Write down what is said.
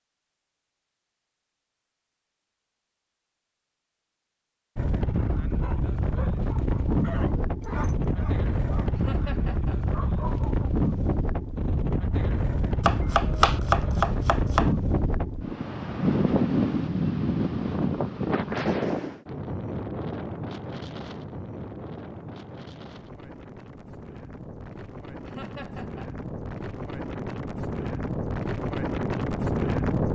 (no speech)